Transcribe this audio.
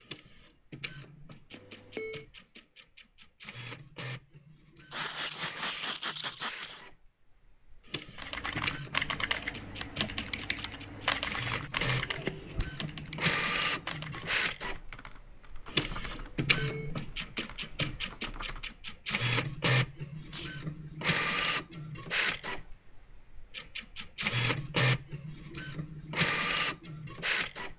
(no speech)